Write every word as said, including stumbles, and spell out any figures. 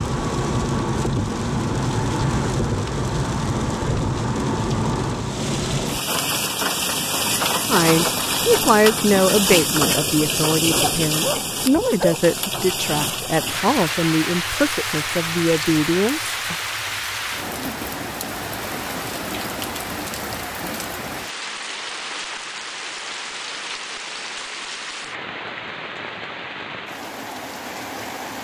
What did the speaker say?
Requires no abatement of the authority of the parent, nor does it detract at all from the implicitness of the obedience.